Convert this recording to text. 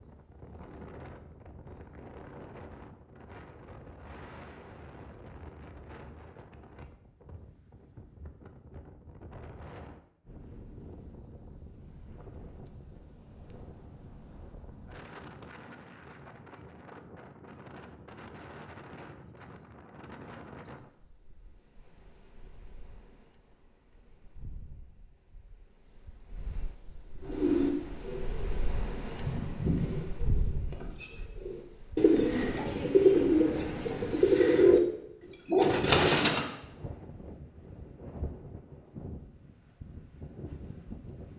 (no speech)